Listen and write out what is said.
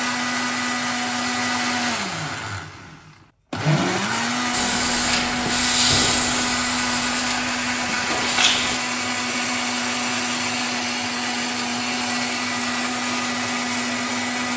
(no speech)